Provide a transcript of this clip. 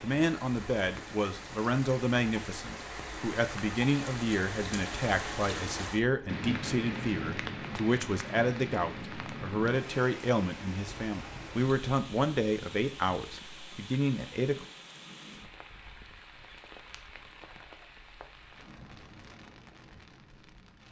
The man on the bed was Lorenzo the Magnificent, who at the beginning of the year had been attacked by a severe and deep-seated fever, to which was added the gout, a hereditary ailment in his family. We were to hunt one day of 8 hours, beginning at 8 o'clock.